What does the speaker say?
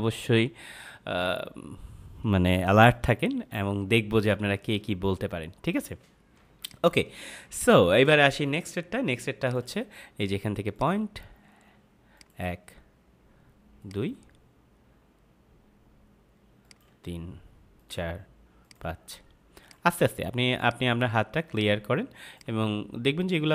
অবশ্যই মানে অ্যালার্ট থাকেন এবং দেখবো যে আপনারা কে কী বলতে পারেন, ঠিক আছে? ওকে, সো এইবারে আসি নেক্সটেরটা হচ্ছে এই যে এখান থেকে পয়েন্ট 1 2 3 4 5 আস্তে আস্তে আপনি আপনার হাতটা ক্লিয়ার করেন এবং দেখবেন যে এগুলো